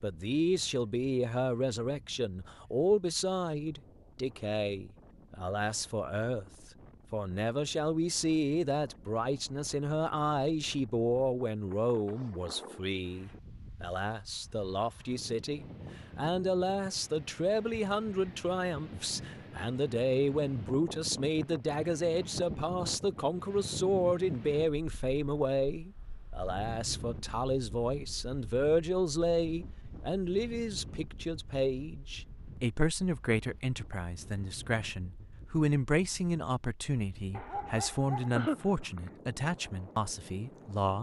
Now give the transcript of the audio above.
but these shall be her resurrection, all beside decay. Alas for earth, for never shall we see that brightness in her eyes she bore when Rome was free. Alas, the lofty city, and alas, the trebly 100 triumphs, and the day when Brutus made the dagger's edge surpass the conqueror's sword in bearing fame away. Alas for Tully's voice, and Virgil's lay, and Livy's pictured page. A person of greater enterprise than discretion, who in embracing an opportunity has formed an unfortunate attachment, philosophy, law,